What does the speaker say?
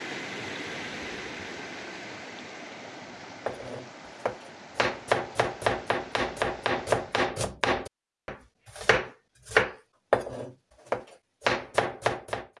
(no speech)